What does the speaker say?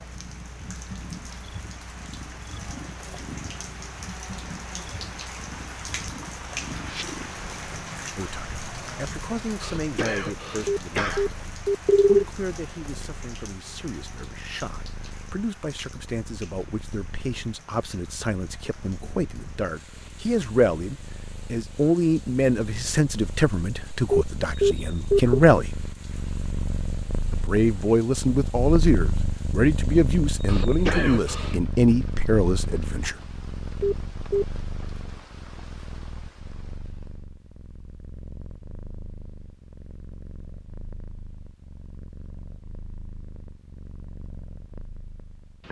After causing some anxiety at first to the master, who declared that he was suffering from a serious nervous shock, produced by circumstances about which their patient's obstinate silence kept them quite in the dark, he has rallied, as only men of his sensitive temperament, to quote the doctors again, can rally. The brave boy listened with all his ears, ready to be of use and willing to enlist in any perilous adventure.